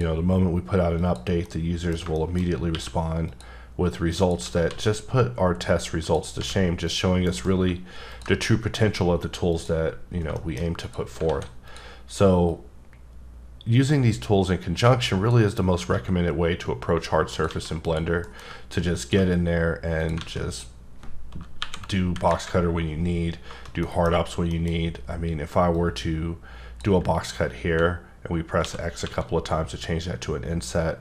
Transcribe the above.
The moment we put out an update, the users will immediately respond with results that just put our test results to shame, just showing us really the true potential of the tools that we aim to put forth. So using these tools in conjunction really is the most recommended way to approach hard surface in Blender, to just get in there and just do box cutter when you need, do hard ups when you need. I mean, if I were to do a box cut here and we press X a couple of times to change that to an inset,